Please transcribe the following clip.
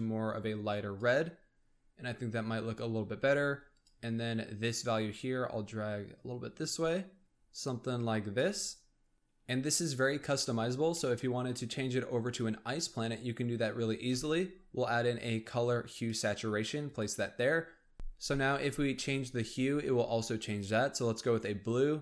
more of a lighter red, and I think that might look a little bit better. And then this value here, I'll drag a little bit this way, something like this. And this is very customizable, so if you wanted to change it over to an ice planet, you can do that really easily. We'll add in a color hue saturation, place that there. So now if we change the hue, it will also change that. So let's go with a blue,